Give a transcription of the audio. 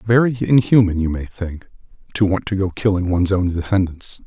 Very inhuman, you may think, to want to go killing one's own descendants.